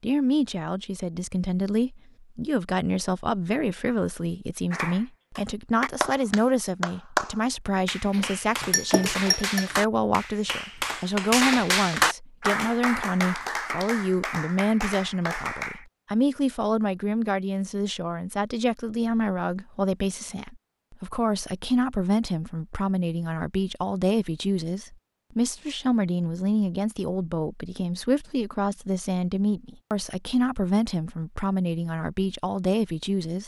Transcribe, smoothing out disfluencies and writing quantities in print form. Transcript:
"Dear me, child," she said discontentedly. "You have gotten yourself up very frivolously, it seems to me," and took not the slightest notice of me. To my surprise, she told Mrs. Saxby that she intended taking a farewell walk to the shore. "I shall go home at once, get Mother and Connie, follow you, and demand possession of my property." I meekly followed my grim guardians to the shore and sat dejectedly on my rug while they paced the sand. Of course, I cannot prevent him from promenading on our beach all day if he chooses. Mr. Shelmardine was leaning against the old boat, but he came swiftly across to the sand to meet me. Of course, I cannot prevent him from promenading on our beach all day if he chooses.